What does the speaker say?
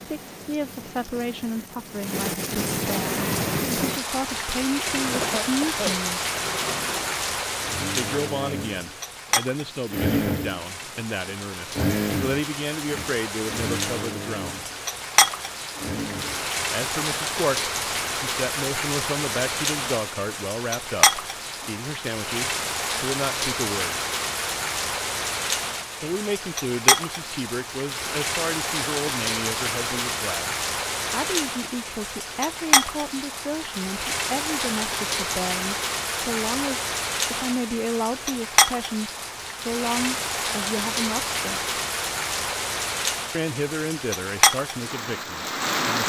6 years of separation and suffering like this there. Did you sort of painting with the They drove on again, and then the snow began to come down, and that in earnest, so that he began to be afraid they would never cover the ground. As for Mrs. Quark, she sat motionless on the back seat of the dog cart, well wrapped up, eating her sandwiches, who would not speak a word. So we may conclude that Mrs. Seabrook was as sorry to see her old Mamie as her husband was glad. Abby isn't equal to every important exertion and to every domestic forbearance, so long as, if I may be allowed the expression, so long as you have enough strength. Ran hither and thither, a stark naked victim, and the